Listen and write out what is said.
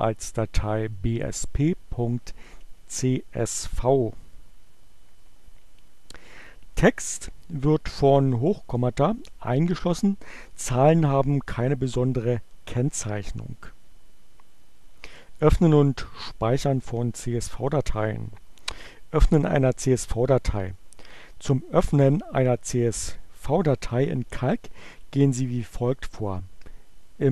als Datei bsp.csv. Text wird von Hochkommata eingeschlossen, Zahlen haben keine besondere Kennzeichnung. Öffnen und Speichern von CSV-Dateien. Öffnen einer CSV-Datei. Zum Öffnen einer CSV-Datei in Calc gehen Sie wie folgt vor.